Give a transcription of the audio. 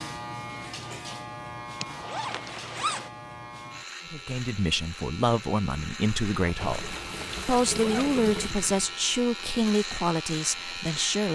Gained admission for love or money into the Great Hall. Cause the ruler to possess true kingly qualities, then surely